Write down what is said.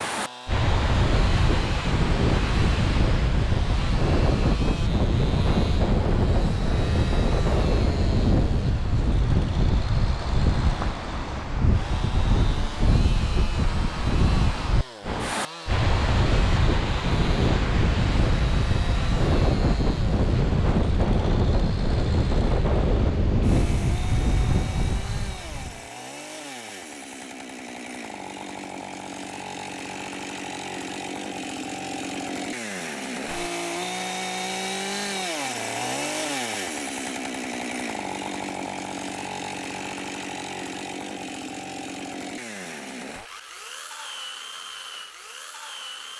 (no speech)